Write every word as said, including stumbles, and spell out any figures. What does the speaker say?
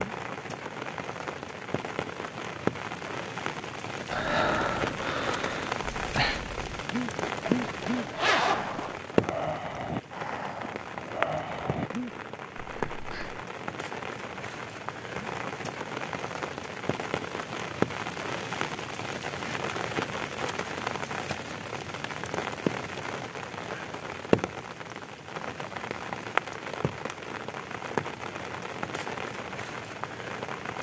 (no speech)